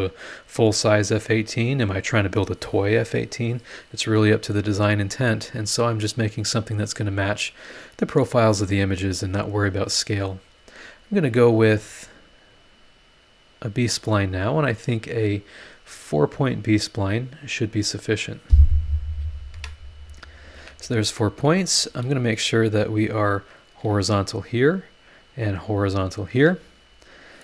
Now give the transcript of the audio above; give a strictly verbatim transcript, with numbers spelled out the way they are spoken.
a full-size F eighteen? Am I trying to build a toy F eighteen? It's really up to the design intent, and so I'm just making something that's going to match the profiles of the images and not worry about scale. I'm going to go with a B-spline now, and I think a four-point B-spline should be sufficient. So there's four points. I'm going to make sure that we are horizontal here and horizontal here.